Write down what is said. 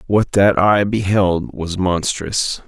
What that eye beheld was monstrous.